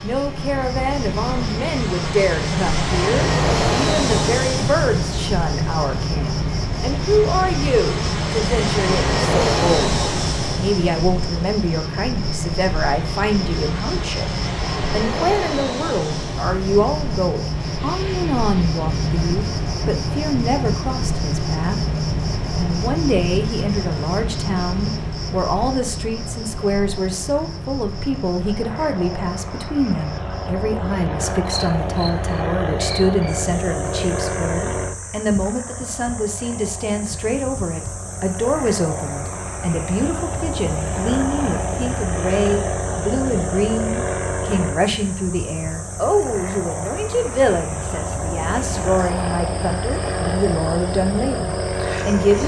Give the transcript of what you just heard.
No caravan of armed men would dare to come here. Even the very birds shun our camp. And who are you to venture in so bold? Maybe I won't remember your kindness if ever I find you in hardship. And where in the world are you all going? On and on walked the youth, but fear never crossed his path. And one day he entered a large town where all the streets and squares were so full of people he could hardly pass between them. Every eye was fixed on the tall tower which stood in the center of the chief square, and the moment that the sun was seen to stand straight over it, a door was opened, and a beautiful pigeon, gleaming with pink and gray, blue and green, came rushing through the air. "Oh, you anointed villain," says the ass, roaring like thunder, and the Lord of Dunlaven, "and give